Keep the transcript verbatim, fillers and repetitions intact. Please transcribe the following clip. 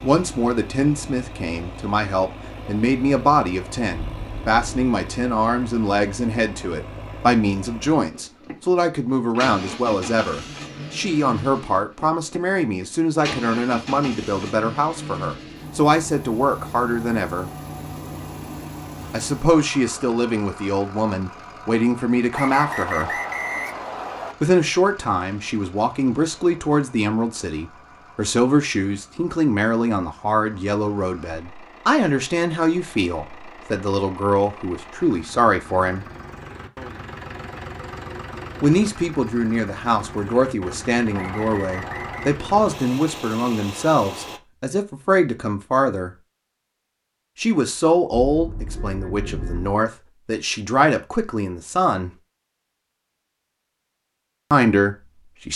Once more the tinsmith came to my help and made me a body of tin, fastening my tin arms and legs and head to it by means of joints, so that I could move around as well as ever. She, on her part, promised to marry me as soon as I could earn enough money to build a better house for her, so I set to work harder than ever. I suppose she is still living with the old woman, waiting for me to come after her. Within a short time, she was walking briskly towards the Emerald City, her silver shoes tinkling merrily on the hard, yellow roadbed. "I understand how you feel," said the little girl, who was truly sorry for him. When these people drew near the house where Dorothy was standing in the doorway, they paused and whispered among themselves, as if afraid to come farther. "She was so old," explained the Witch of the North, "that she dried up quickly in the sun." Behind her, she